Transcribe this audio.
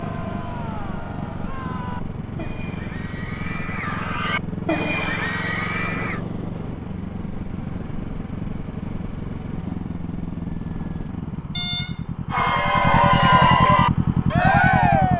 (no speech)